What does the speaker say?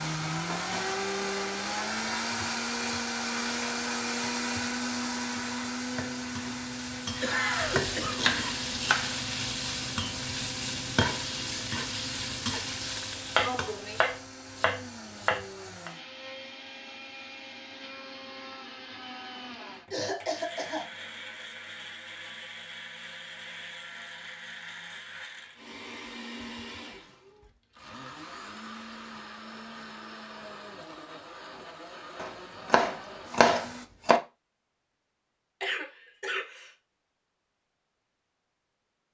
(no speech)